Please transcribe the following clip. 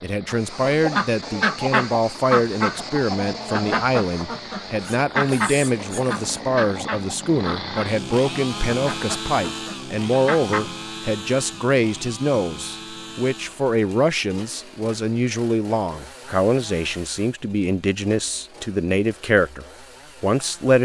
It had transpired that the cannonball fired in experiment from the island had not only damaged one of the spars of the schooner, but had broken Panofka's pipe, and moreover, had just grazed his nose, which for a Russian's was unusually long. Colonization seems to be indigenous to the native character. Once let